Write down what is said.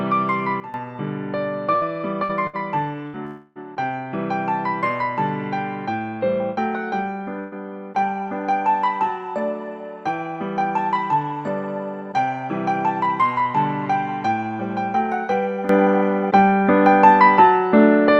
(no speech)